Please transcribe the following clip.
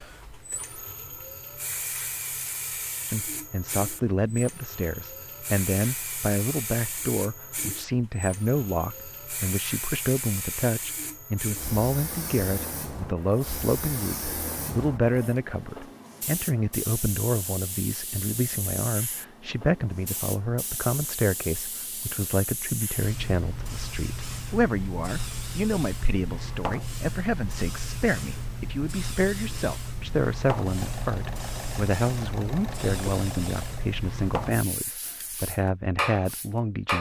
and softly led me up the stairs, and then, by a little back door which seemed to have no lock, and which she pushed open with a touch, into a small empty garret with a low sloping roof, little better than a cupboard. Entering at the open door of one of these, and releasing my arm, she beckoned me to follow her up the common staircase, which was like a tributary channel to the street. "Whoever you are, you know my pitiable story, and for heaven's sake, spare me, if you would be spared yourself." Which there are several in that part, where the houses were once fair dwellings in the occupation of single families, but have and had long degenerated